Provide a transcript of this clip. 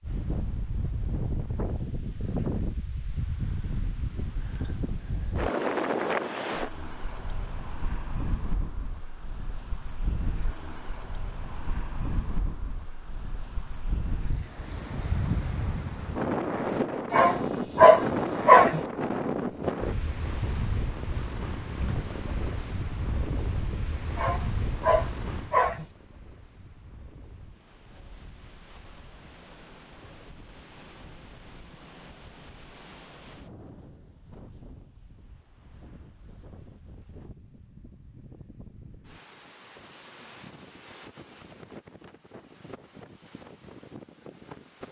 (no speech)